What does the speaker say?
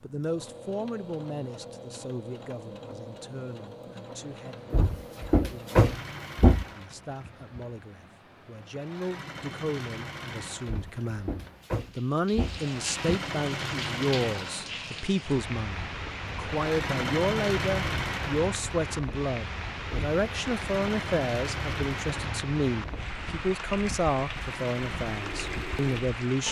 But the most formidable menace to the Soviet government was internal and too heavy, and the staff at Mologarev, where General Dukhonin had assumed command. The money in the state bank is yours, the people's money, acquired by your labour, your sweat and blood. The direction of foreign affairs has been entrusted to me, People's Commissar for Foreign Affairs. During the revolution,